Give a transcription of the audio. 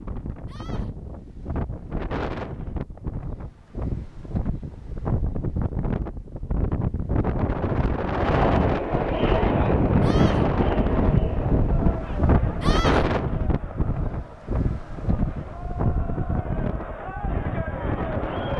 (no speech)